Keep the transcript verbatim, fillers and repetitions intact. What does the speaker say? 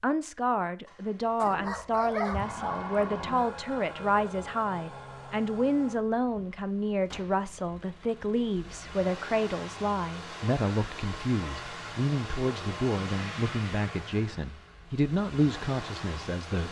Unscarred, the daw and starling nestle where the tall turret rises high, and winds alone come near to rustle the thick leaves where their cradles lie. Meta looked confused, leaning towards the door, then looking back at Jason. He did not lose consciousness as the